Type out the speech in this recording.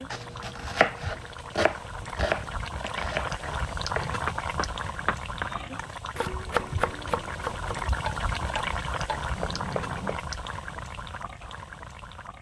(no speech)